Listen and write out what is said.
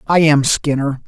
I am Skinner.